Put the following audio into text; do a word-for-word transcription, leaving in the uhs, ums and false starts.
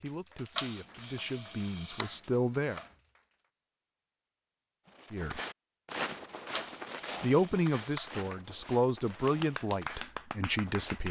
He looked to see if the dish of beans was still there. Here. The opening of this door disclosed a brilliant light, and she disappeared.